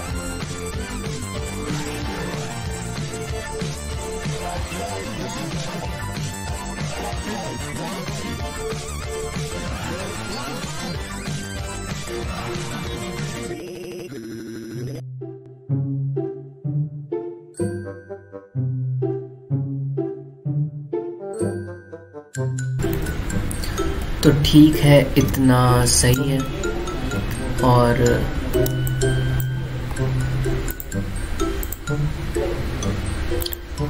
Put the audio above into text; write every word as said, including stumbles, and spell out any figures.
तो ठीक है, इतना सही है। और